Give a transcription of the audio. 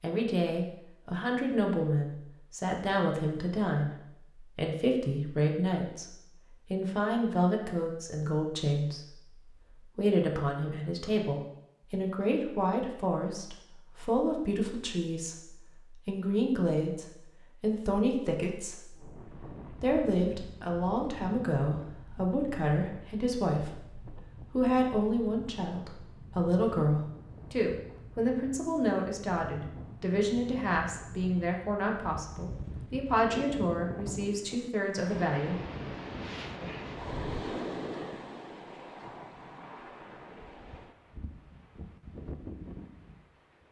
Every day 100 noblemen sat down with him to dine, and 50 brave knights, in fine velvet coats and gold chains, waited upon him at his table. In a great wide forest, full of beautiful trees, and green glades, and thorny thickets, there lived a long time ago a woodcutter and his wife, who had only one child, a little girl. 2. When the principal note is dotted, division into halves being therefore not possible, the appoggiatura receives 2/3 of the value.